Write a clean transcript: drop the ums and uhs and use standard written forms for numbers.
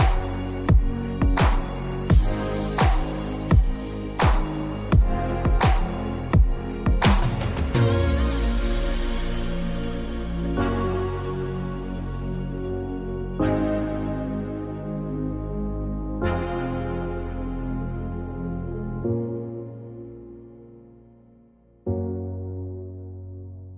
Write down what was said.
(no speech)